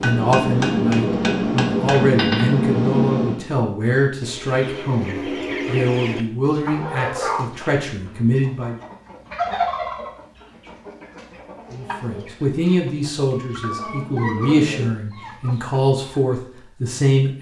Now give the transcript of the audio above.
And often at night, when already men could no longer tell where to strike home, there were bewildering acts of treachery committed by French. With any of these soldiers is equally reassuring and calls forth the same